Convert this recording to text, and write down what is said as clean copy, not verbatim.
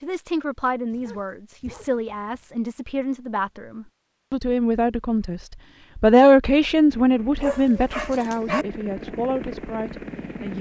To this Tink replied in these words, "You silly ass," and disappeared into the bathroom. To him without a contest, but there were occasions when it would have been better for the house if he had swallowed his pride and